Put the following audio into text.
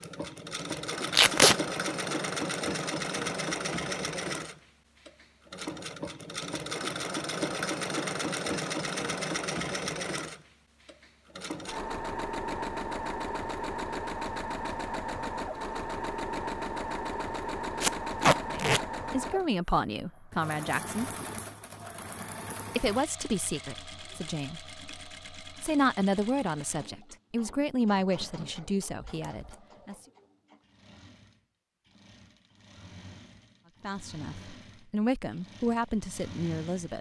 Is growing upon you, Comrade Jackson. If it was to be secret, said Jane, say not another word on the subject. It was greatly my wish that he should do so, he added. Fast enough. And Wickham, who happened to sit near Elizabeth,